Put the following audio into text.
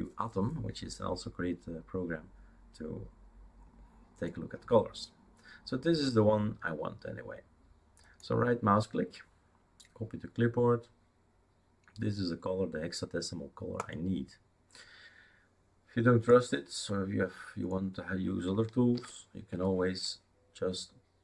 Atom, which is also create a program to take a look at colors. So this is the one I want anyway. So right mouse click, copy to clipboard. This is the color, the hexadecimal color I need. If you don't trust it, so if you want to use other tools, you can always just